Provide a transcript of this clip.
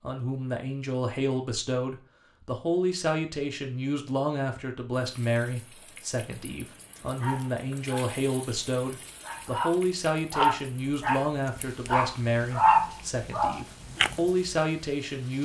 on whom the angel hail bestowed, the holy salutation used long after to blessed Mary, second Eve, on whom the angel hail bestowed, the holy salutation used long after to blessed Mary, second Eve, holy salutation used